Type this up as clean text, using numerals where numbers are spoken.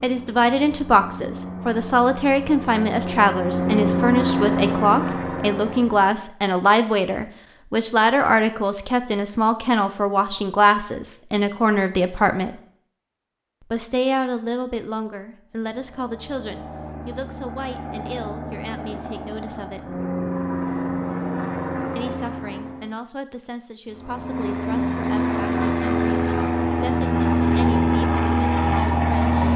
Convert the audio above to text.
It is divided into boxes for the solitary confinement of travelers and is furnished with a clock, a looking glass, and a live waiter, which latter article is kept in a small kennel for washing glasses in a corner of the apartment. But stay out a little bit longer, and let us call the children. You look so white and ill, your aunt may take notice of it. Any suffering, and also at the sense that she was possibly thrust forever out of his own reach, definitely comes in any plea for the miscalled friend.